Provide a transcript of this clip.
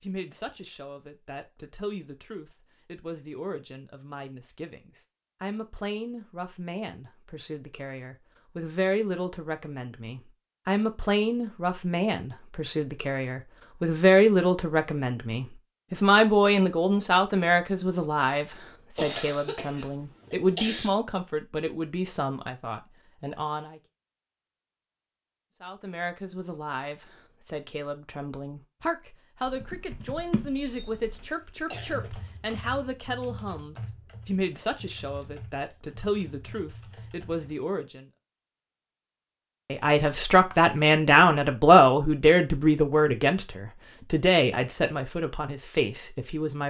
He made such a show of it that, to tell you the truth, it was the origin of my misgivings. "I am a plain, rough man," pursued the carrier, "with very little to recommend me. "I am a plain, rough man," pursued the carrier, "with very little to recommend me." "If my boy in the golden South Americas was alive," said Caleb, trembling, "it would be small comfort, but it would be some," I thought, and on I came. "South Americas was alive," said Caleb, trembling. "Hark! How the cricket joins the music with its chirp, chirp, chirp, and how the kettle hums." He made such a show of it that, to tell you the truth, it was the origin. I'd have struck that man down at a blow who dared to breathe a word against her. Today I'd set my foot upon his face if he was my